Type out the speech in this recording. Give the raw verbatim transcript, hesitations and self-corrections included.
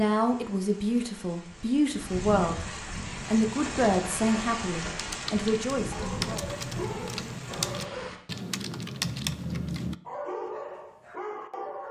Now it was a beautiful, beautiful world, and the good birds sang happily and rejoiced.